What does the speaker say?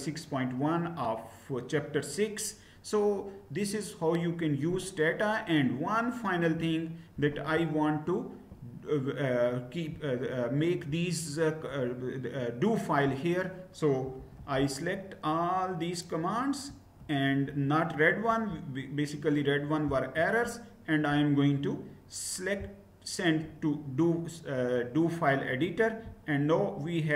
6.1 of chapter 6. So this is how you can use data. And one final thing that I want to make these do file here. So I select all these commands and not red one, basically red one were errors, and I am going to select send to do file editor, and now we have